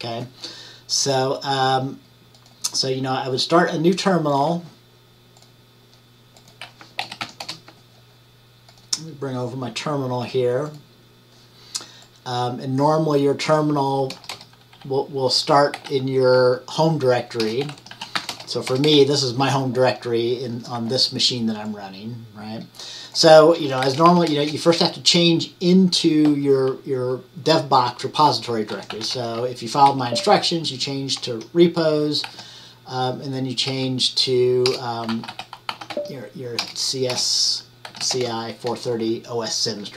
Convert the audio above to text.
Okay, so you know, I would start a new terminal. Let me bring over my terminal here, and normally your terminal will start in your home directory. So for me, this is my home directory on this machine that I'm running, right? So, you know, as normally, you know, you first have to change into your DevBox repository directory. So if you followed my instructions, you change to repos, and then you change to your CSCI 430 OS SIMS